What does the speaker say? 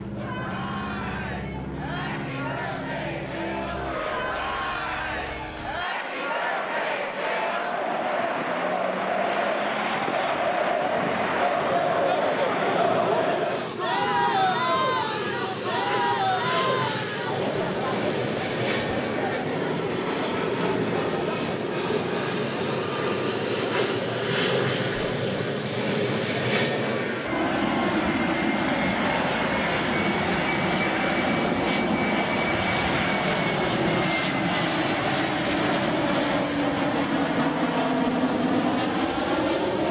(no speech)